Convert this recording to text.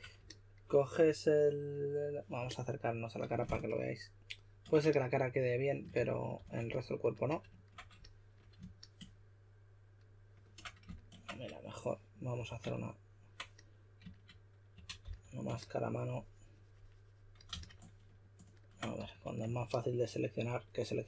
Coges el... Vamos a acercarnos a la cara para que lo veáis. Puede ser que la cara quede bien, pero el resto del cuerpo no. Mira, mejor. Vamos a hacer una máscara a mano. A ver, cuando es más fácil de seleccionar que seleccionar.